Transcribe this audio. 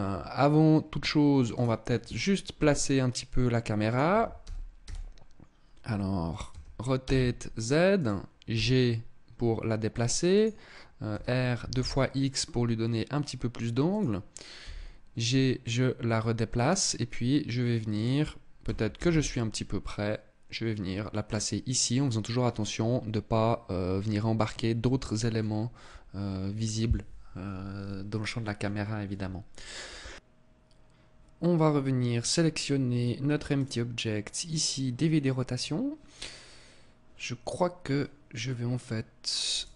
Avant toute chose, on va peut-être juste placer un petit peu la caméra. Alors, rotate Z, G pour la déplacer, R 2 fois X pour lui donner un petit peu plus d'angle. G, je la redéplace et puis je vais venir, peut-être que je suis un petit peu près, je vais venir la placer ici en faisant toujours attention de ne pas venir embarquer d'autres éléments visibles dans le champ de la caméra évidemment. On va revenir sélectionner notre Empty Object, ici DVD rotation. Je crois que je vais en fait